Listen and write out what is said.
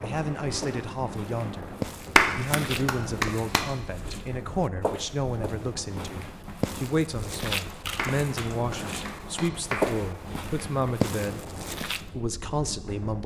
I have an isolated hovel yonder, behind the ruins of the old convent, in a corner which no one ever looks into. He waits on the stone, mends and washes, sweeps the floor, puts Mama to bed, who was constantly mumbling